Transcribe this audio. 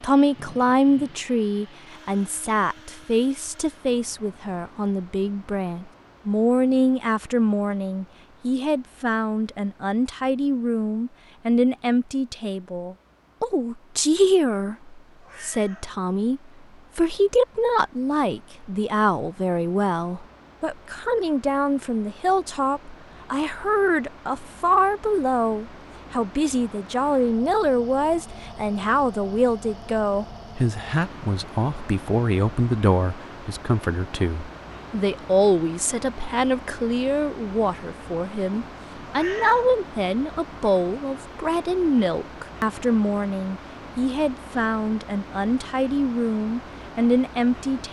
Tommy climbed the tree and sat face to face with her on the big branch. Morning after morning, he had found an untidy room and an empty table. "Oh dear," said Tommy, for he did not like the owl very well. "But coming down from the hilltop, I heard afar below how busy the jolly miller was and how the wheel did go." His hat was off before he opened the door, his comforter too. They always set a pan of clear water for him, and now and then a bowl of bread and milk. After morning, he had found an untidy room and an empty table.